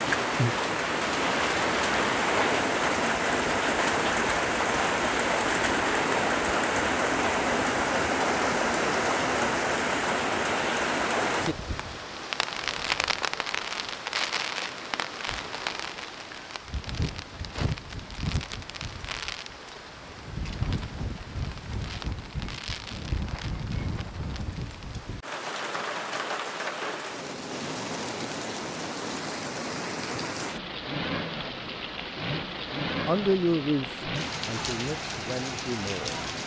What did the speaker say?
Under your roof until next Wednesday morning.